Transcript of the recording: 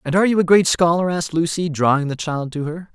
"And are you a great scholar?" asked Lucy, drawing the child to her.